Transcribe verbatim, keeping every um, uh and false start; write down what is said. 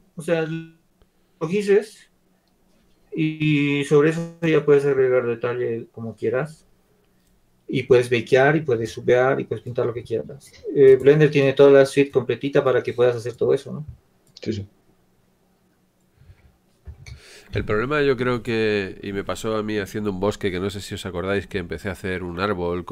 O sea, lo dices y sobre eso ya puedes agregar detalle como quieras. Y puedes bakear, y puedes subear, y puedes pintar lo que quieras. Eh, Blender tiene toda la suite completita para que puedas hacer todo eso, ¿no? Sí, sí. El problema yo creo que, y me pasó a mí haciendo un bosque, que no sé si os acordáis que empecé a hacer un árbol